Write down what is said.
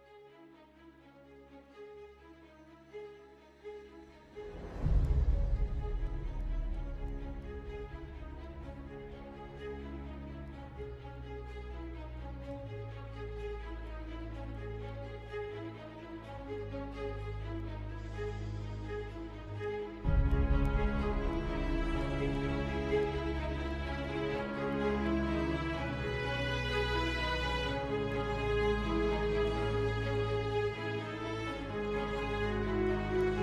(no speech)